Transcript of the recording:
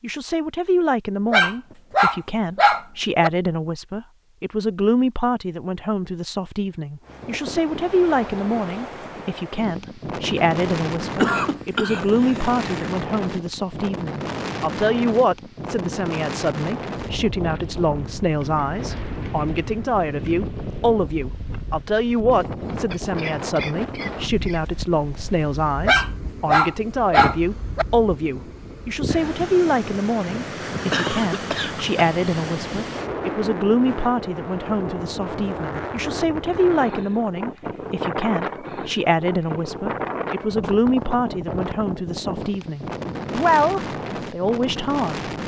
You shall say whatever you like in the morning, if you can," she added in a whisper. It was a gloomy party that went home through the soft evening. "You shall say whatever you like in the morning, if you can," she added in a whisper. It was a gloomy party that went home through the soft evening. "I'll tell you what," said the Psammead suddenly, shooting out its long snail's eyes. "I'm getting tired of you, all of you. I'll tell you what," said the Psammead suddenly, shooting out its long snail's eyes. "I'm getting tired of you, all of you." "You shall say whatever you like in the morning, if you can," she added in a whisper. It was a gloomy party that went home through the soft evening. "You shall say whatever you like in the morning, if you can," she added in a whisper. It was a gloomy party that went home through the soft evening. Well, they all wished hard.